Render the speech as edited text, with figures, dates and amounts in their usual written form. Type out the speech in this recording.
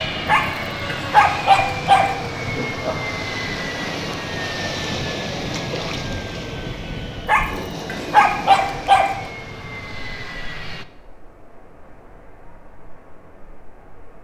(no speech)